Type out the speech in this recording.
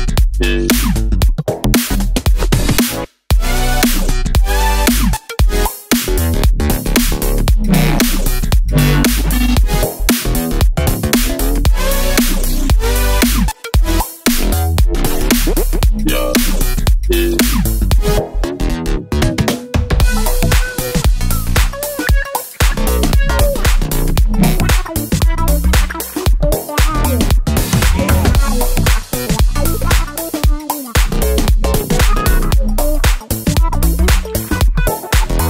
(no speech)